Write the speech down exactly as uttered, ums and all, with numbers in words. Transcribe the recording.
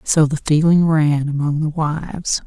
So the feeling ran among the wives